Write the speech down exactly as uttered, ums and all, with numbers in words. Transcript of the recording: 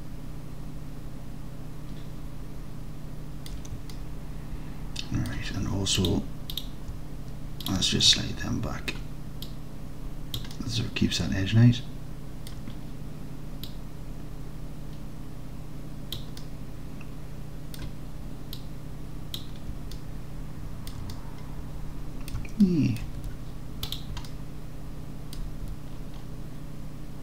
Right, and also let's just slide them back so it keeps that edge nice. Yeah.